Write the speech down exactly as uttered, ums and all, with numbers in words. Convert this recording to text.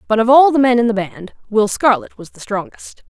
But of all the men in the band, Will Scarlet was the strongest.